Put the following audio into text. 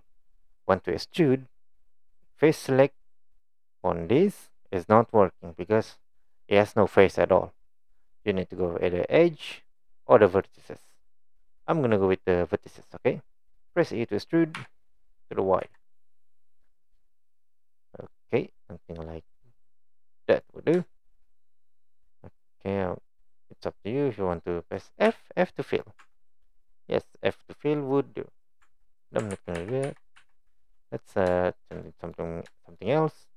want to extrude, face select on this is not working because it has no face at all. You need to go either edge or the vertices. I'm gonna go with the vertices, okay? Press E to extrude to the Y. Okay, something like that will do. Okay, it's up to you if you want to press F to fill. Yes, F to fill would do. I'm not gonna do that. Let's something else.